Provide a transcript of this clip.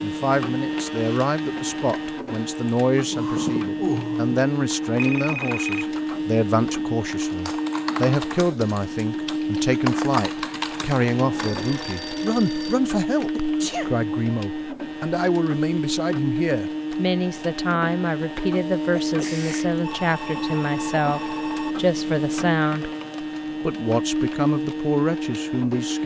In 5 minutes they arrived at the spot whence the noise had proceeded, and then restraining their horses, they advanced cautiously. They have killed them, I think, and taken flight, carrying off their booty. Run for help, cried Grimo, and I will remain beside him here. Many's the time I repeated the verses in the 7th chapter to myself, just for the sound. But what's become of the poor wretches whom these